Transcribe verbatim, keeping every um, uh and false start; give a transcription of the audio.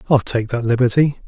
I'll take that liberty.